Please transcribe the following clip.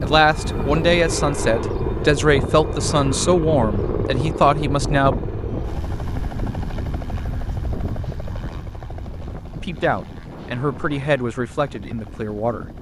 At last, one day at sunset, Desiree felt the sun so warm that he thought he must now peeped out, and her pretty head was reflected in the clear water.